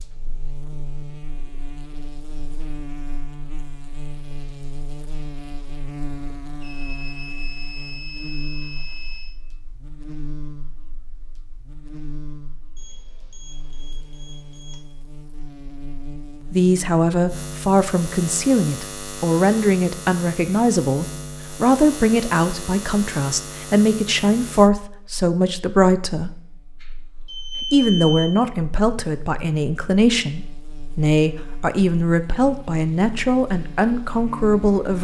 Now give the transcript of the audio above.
These, however, far from concealing it or rendering it unrecognizable, rather bring it out by contrast and make it shine forth so much the brighter. Even though we are not impelled to it by any inclination, nay, are even repelled by a natural and unconquerable aversion.